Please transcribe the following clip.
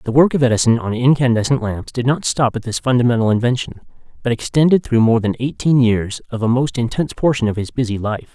The work of Edison on incandescent lamps did not stop at this fundamental invention, but extended through more than 18 years of a most intense portion of his busy life.